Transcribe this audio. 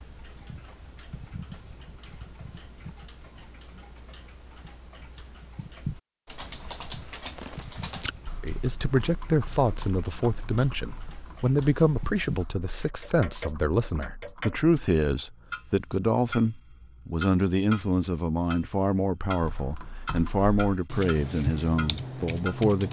is to project their thoughts into the fourth dimension, when they become appreciable to the sixth sense of their listener. The truth is that Godolphin was under the influence of a mind far more powerful and far more depraved than his own before the